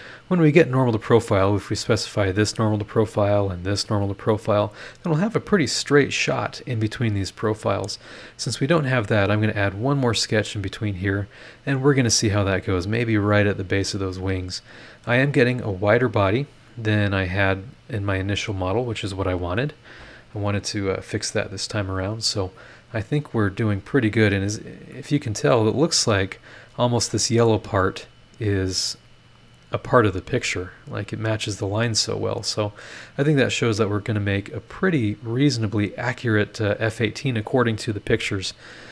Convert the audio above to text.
When we get normal to profile, if we specify this normal to profile and this normal to profile, then we'll have a pretty straight shot in between these profiles. Since we don't have that, I'm going to add one more sketch in between here, and we're going to see how that goes, maybe right at the base of those wings. I am getting a wider body than I had in my initial model, which is what I wanted. I wanted to fix that this time around, so I think we're doing pretty good. And if you can tell, it looks like almost this yellow part is a part of the picture, like it matches the lines so well. So I think that shows that we're going to make a pretty reasonably accurate F-18 according to the pictures.